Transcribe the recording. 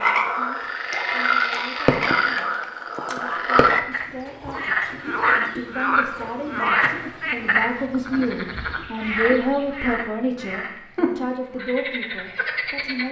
Instead of define the saddle bags from the back of his mule and gave her with her furniture in charge of the doorkeeper, that he might